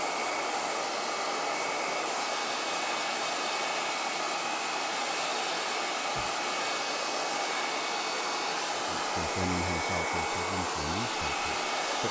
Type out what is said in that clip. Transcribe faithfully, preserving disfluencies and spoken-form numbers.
Birmingham South Representative newspaper, but